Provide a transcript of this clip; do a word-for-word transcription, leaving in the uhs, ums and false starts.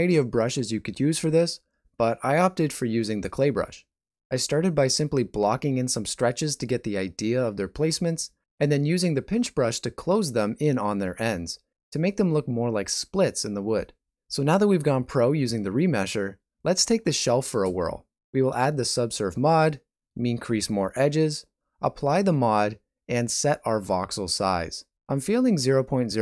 variety of brushes you could use for this, but I opted for using the clay brush. I started by simply blocking in some stretches to get the idea of their placements, and then using the pinch brush to close them in on their ends, to make them look more like splits in the wood. So now that we've gone pro using the remesher, let's take the shelf for a whirl. We will add the Subsurf mod, mean crease more edges, apply the mod, and set our voxel size. I'm feeling zero point zero